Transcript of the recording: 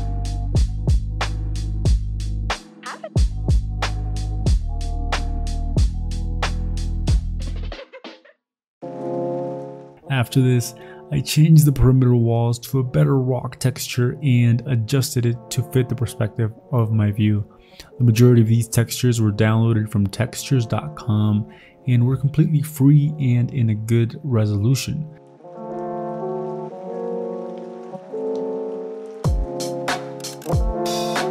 After this, I changed the perimeter walls to a better rock texture and adjusted it to fit the perspective of my view. The majority of these textures were downloaded from textures.com and were completely free and in a good resolution.